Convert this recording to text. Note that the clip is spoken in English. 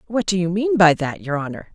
What do you mean by that, Your Honor?